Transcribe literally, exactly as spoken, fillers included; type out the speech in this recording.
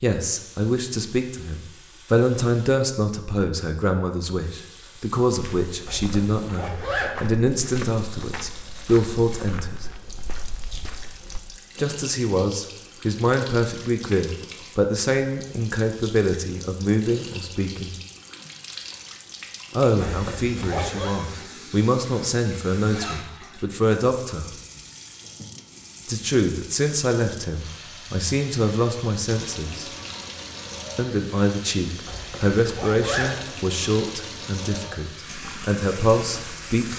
Yes, I wish to speak to him. Valentine durst not oppose her grandmother's wish, the cause of which she did not know, and an instant afterwards Villefort entered. Just as he was, his mind perfectly clear, but the same incapability of moving or speaking. Oh, how feverish you are! We must not send for a notary, but for a doctor. It is true that since I left him, I seem to have lost my senses. Under either cheek, her respiration was short and difficult, and her pulse beat